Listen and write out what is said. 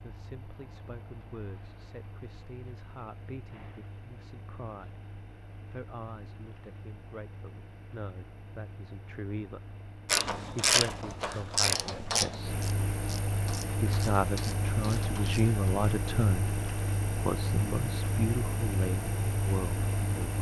The simply spoken words set Christina's heart beating with innocent pride. Her eyes looked at him gratefully. No, that isn't true either. He corrected himself later at this. He started and tried to resume a lighter tone. Was the most beautiful lady in the world.